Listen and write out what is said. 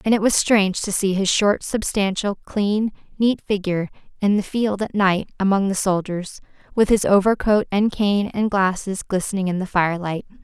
and it was strange to see his short, substantial, clean, neat figure in the field at night among the soldiers, with his overcoat and cane and glasses glistening in the firelight.